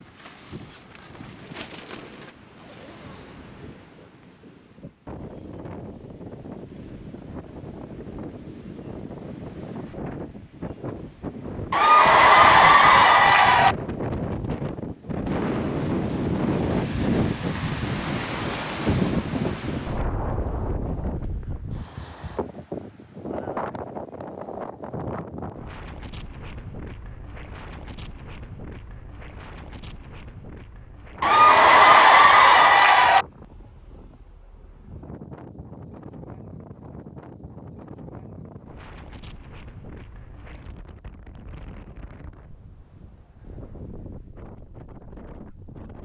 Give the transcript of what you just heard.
(no speech)